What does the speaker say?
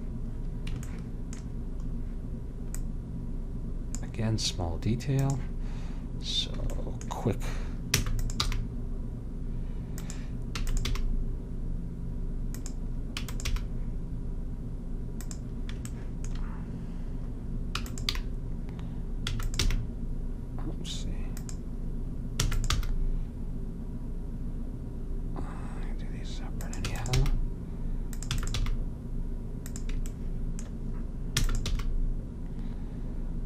Again, small detail. So quick. Let's see. Do these separate anyhow.